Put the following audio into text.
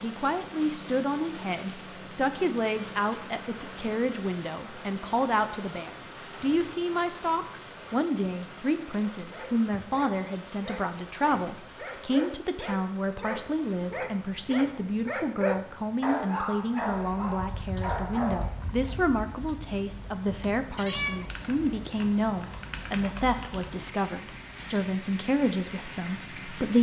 He quietly stood on his head, stuck his legs out at the carriage window, and called out to the bear, "Do you see my stalks?" One day 3 princes, whom their father had sent abroad to travel, came to the town where Parsley lived and perceived the beautiful girl combing and plaiting her long black hair at the window. This remarkable taste of the fair Parsley soon became known, and the theft was discovered. Servants and carriages with them, but they